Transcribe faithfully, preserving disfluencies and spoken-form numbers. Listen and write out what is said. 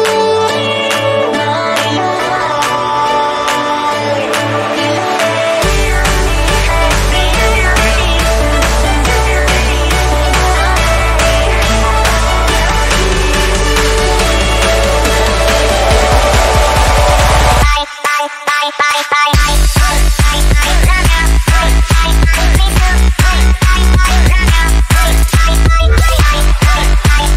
(no speech)